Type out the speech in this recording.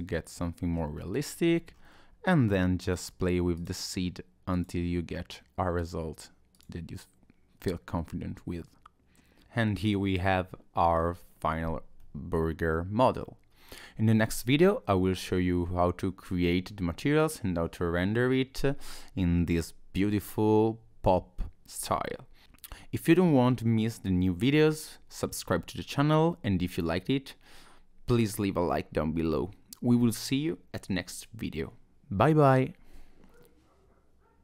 get something more realistic, and then just play with the seed until you get a result that you feel confident with. And here we have our final burger model. In the next video, I will show you how to create the materials and how to render it in this beautiful pop style. If you don't want to miss the new videos, subscribe to the channel, and if you liked it, please leave a like down below. We will see you at the next video. Bye bye!